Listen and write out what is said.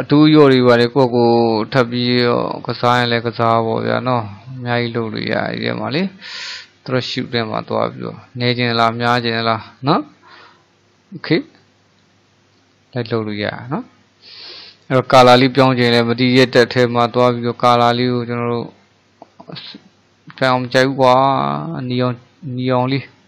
2 yori ware koko tabi kasaya le kasabo ya no nyai lo ya ye mali terus shoot them atau apa ne jenis lah nyai jenis lah no okay dah lo ya no kalau kalali piang jenis berarti ye tak tema atau apa kalali tu jenis film cai gua niong li